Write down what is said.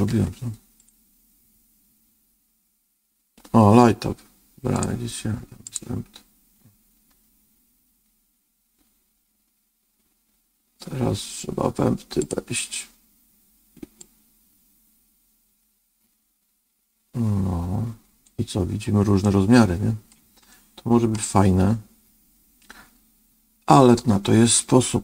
Odjeżdżam. O, light up. Dobra, widzicie? Teraz trzeba w empty wejść. No i co? Widzimy różne rozmiary, nie? To może być fajne, ale na to jest sposób.